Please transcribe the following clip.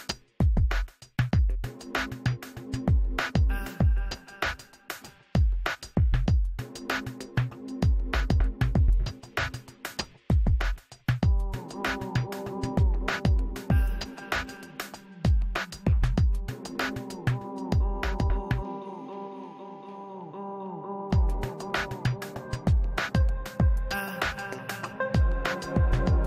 (no speech)